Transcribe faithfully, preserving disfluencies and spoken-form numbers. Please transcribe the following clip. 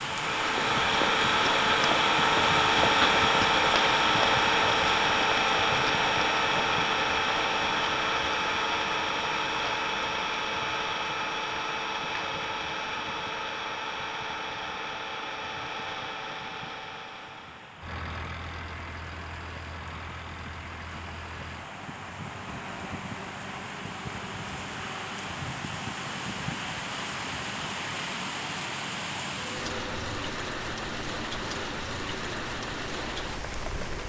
(no speech)